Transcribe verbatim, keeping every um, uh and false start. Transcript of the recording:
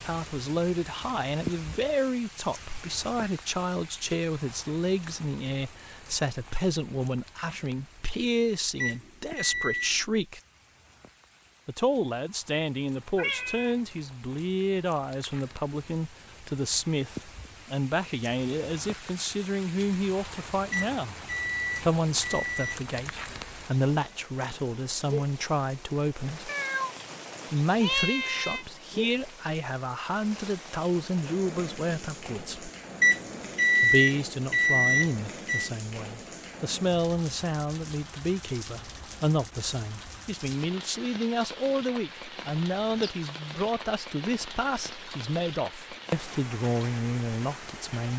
path was loaded high, and at the very top, beside a child's chair with its legs in the air, sat a peasant woman uttering piercing and desperate shriek. The tall lad standing in the porch turned his bleared eyes from the publican to the smith and back again, as if considering whom he ought to fight now. Someone stopped at the gate, and the latch rattled as someone tried to open it. "In my thrift shops here I have a hundred thousand roubles worth of goods." The bees do not fly in the same way. The smell and the sound that meet the beekeeper are not the same. He's been misleading us all the week, and now that he's brought us to this pass, he's made off. He left the drawing room and locked its main